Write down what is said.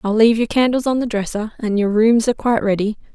I'll leave your candles on the dresser, and your rooms are quite ready.